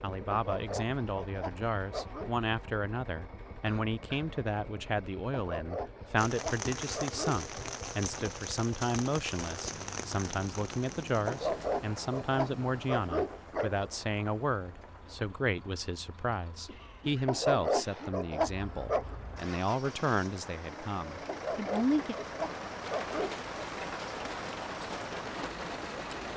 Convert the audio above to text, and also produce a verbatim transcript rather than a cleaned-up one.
Ali Baba examined all the other jars, one after another, and when he came to that which had the oil in, found it prodigiously sunk, and stood for some time motionless, sometimes looking at the jars, and sometimes at Morgiana, without saying a word, so great was his surprise. He himself set them the example, and they all returned as they had come. I can only get...